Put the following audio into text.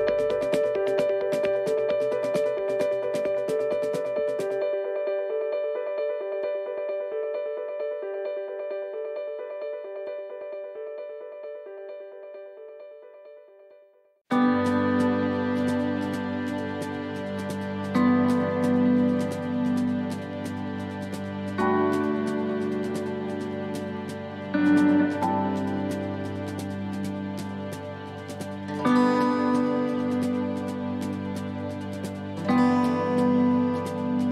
(no speech)